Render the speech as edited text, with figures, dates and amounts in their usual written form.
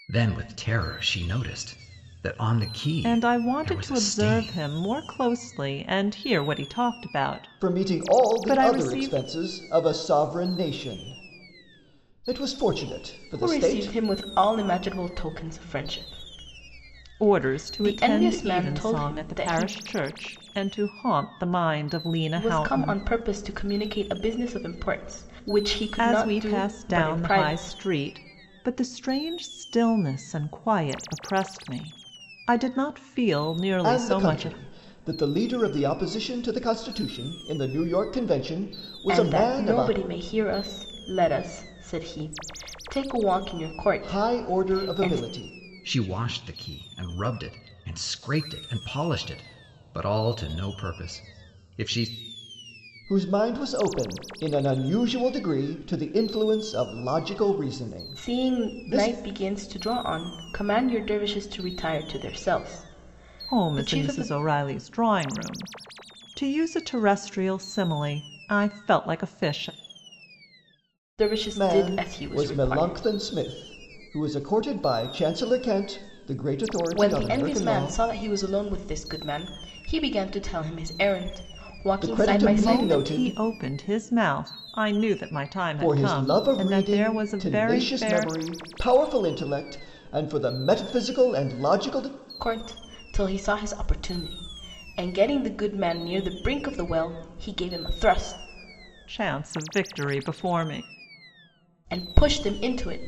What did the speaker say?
Then with terror she noticed that on the key and I wanted to observe him more closely and hear what he talked about. For meeting all the other expenses of a sovereign nation. It was fortunate for the state. Received him with all imaginable tokens of friendship. Orders to attend evensong at the parish church and to haunt the mind of Lena Houghton. He was come on purpose to communicate a business of importance, which he could not do. As we passed down the high street, but the strange stillness and quiet oppressed me. I did not feel nearly so much of that the leader of the opposition to the Constitution in the New York Convention was a man of nobody may hear us. Let us, said he, take a walk in your court. High order of ability. She washed the key and rubbed it and scraped it and polished it, but all to no purpose. Whose mind was open in an unusual degree to the influence of logical reasoning. Seeing night begins to draw on, command your dervishes to retire to their cells. Home is in Mrs. O'Reilly's drawing room. To use a terrestrial simile, I felt like a fish. Dervishes did as he was required. Melanchthon Smith, who was accorded by Chancellor Kent, the great authority on American law. When the envious man saw that he was alone with this good man, he began to tell him his errand. Walking side by side, he opened his mouth. I knew that my time had come, and that there was a very fair memory, powerful intellect, and for the metaphysical and logical court, till he saw his opportunity, and getting the good man near the brink of the well, he gave him a thrust. Chance of victory before me. And pushed him into it.